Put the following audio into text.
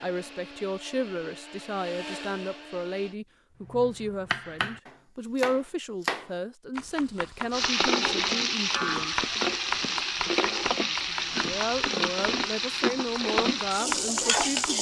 I respect your chivalrous desire to stand up for a lady who calls you her friend, but we are officials first, and sentiment cannot be considered to influence. Well, let us say no more of that, and proceed to